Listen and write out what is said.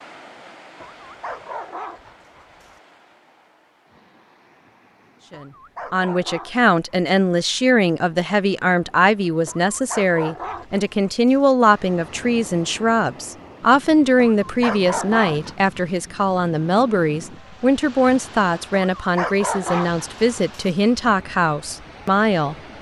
On which account an endless shearing of the heavy-armed ivy was necessary, and a continual lopping of trees and shrubs. Often during the previous night, after his call on the Melburys, Winterbourne's thoughts ran upon Grace's announced visit to Hintock House.